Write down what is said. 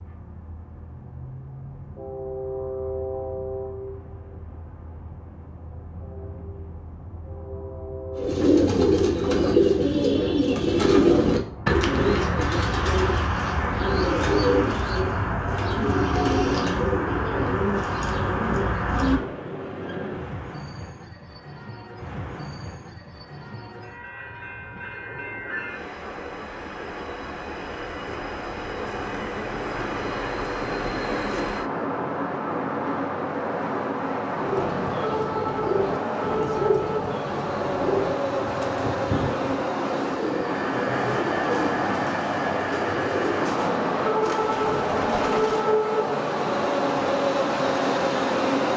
(no speech)